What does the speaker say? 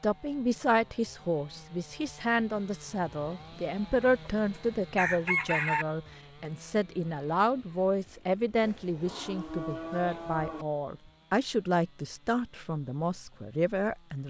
Stopping beside his horse, with his hand on the saddle, the Emperor turned to the cavalry general and said in a loud voice, evidently wishing to be heard by all: "I should like to start from the Moskva River and